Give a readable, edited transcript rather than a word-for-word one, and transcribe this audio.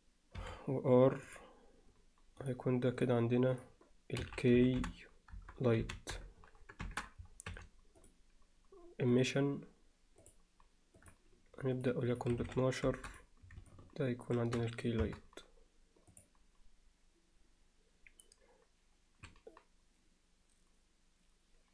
وR هيكون ده كده عندنا الكي لايت emission هنبدأ وليكن ب12. ده هيكون عندنا الكي لايت.